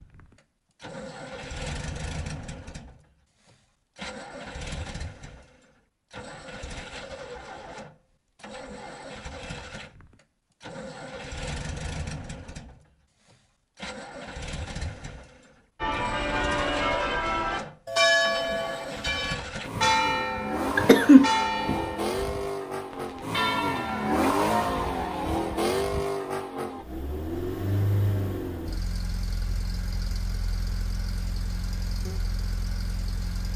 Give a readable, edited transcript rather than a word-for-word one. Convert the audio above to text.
(no speech)